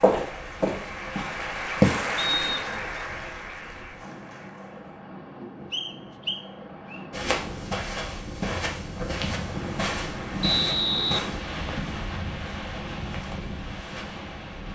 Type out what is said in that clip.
(no speech)